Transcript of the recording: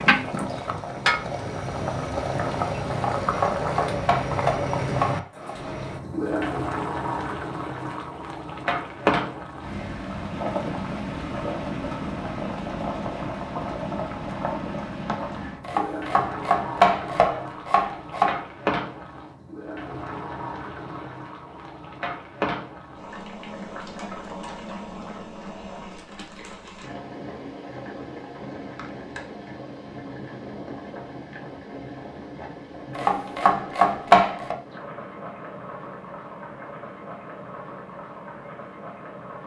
(no speech)